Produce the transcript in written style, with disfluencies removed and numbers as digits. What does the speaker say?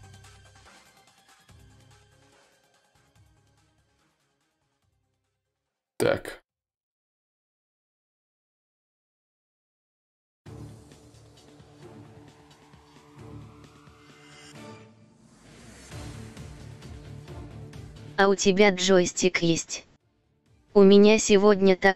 Так. А у тебя джойстик есть? У меня сегодня так